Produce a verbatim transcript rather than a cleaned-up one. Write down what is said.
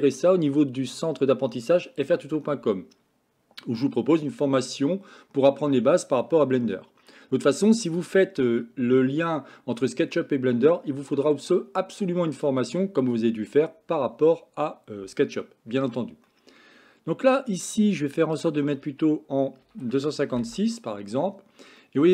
ça au niveau du centre d'apprentissage f r tuto point com, où je vous propose une formation pour apprendre les bases par rapport à Blender. De toute façon, si vous faites le lien entre SketchUp et Blender, il vous faudra absolument une formation, comme vous avez dû faire, par rapport à euh, SketchUp, bien entendu. Donc là, ici, je vais faire en sorte de mettre plutôt en deux cent cinquante-six, par exemple. Et vous voyez